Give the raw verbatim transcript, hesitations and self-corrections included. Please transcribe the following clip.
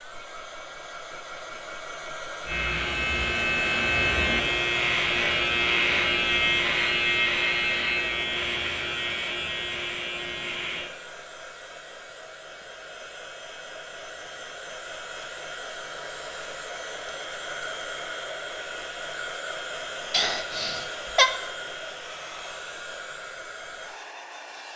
(no speech)